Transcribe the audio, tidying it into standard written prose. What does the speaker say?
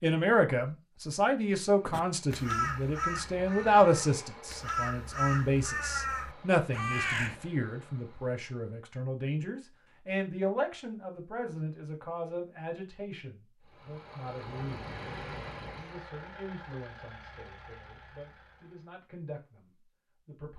In America, society is so constituted that it can stand without assistance upon its own basis. Nothing is to be feared from the pressure of external dangers, and the election of the president is a cause of agitation, but not of relief. There is a certain influence on states, but it does not conduct them. The